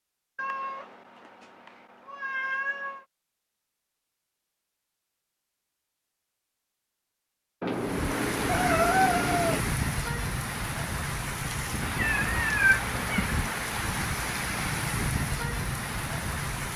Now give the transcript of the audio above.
(no speech)